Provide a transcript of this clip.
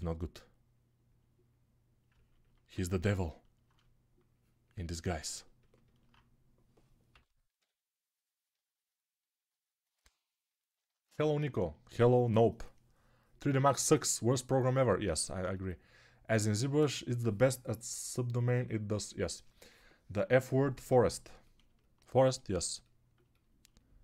Not good. He's the devil in disguise. Hello, Nico. Hello, Nope. 3D Max sucks. Worst program ever. Yes, I agree. As in ZBrush, it's the best at subdomain. It does. Yes. The F word, forest. Forest, yes.